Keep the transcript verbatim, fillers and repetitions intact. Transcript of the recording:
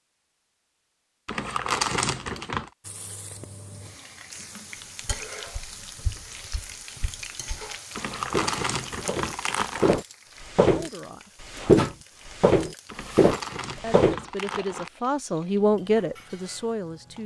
Shoulder off. That is, but if it is a fossil, he won't get it, for the soil is too